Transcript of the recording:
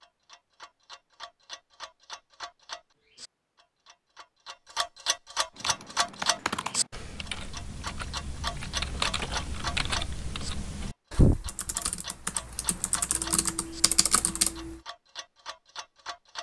(no speech)